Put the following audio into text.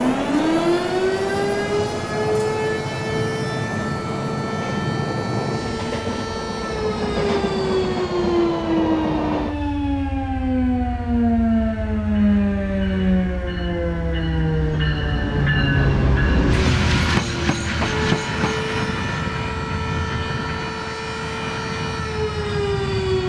(no speech)